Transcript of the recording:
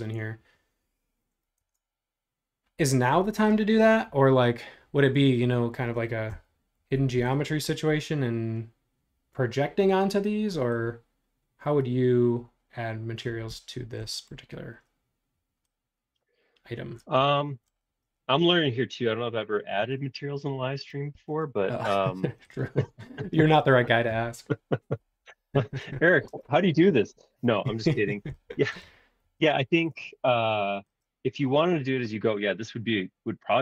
in here. Is now the time to do that? Or like, would it be, you know, kind of like a hidden geometry situation and projecting onto these? Or how would you add materials to this particular item? I'm learning here too. I don't know if I've ever added materials on the live stream before, but you're not the right guy to ask. Eric, how do you do this? No, I'm just kidding. Yeah, I think if you wanted to do it as you go, yeah, this would probably